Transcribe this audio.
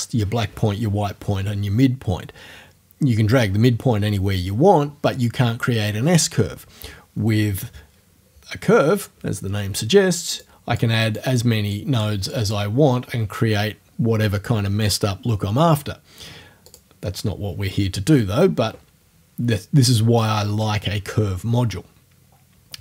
your black point, your white point, and your midpoint. You can drag the midpoint anywhere you want, but you can't create an S-curve. With a curve, as the name suggests, I can add as many nodes as I want and create whatever kind of messed up look I'm after. That's not what we're here to do though, but this is why I like a curve module.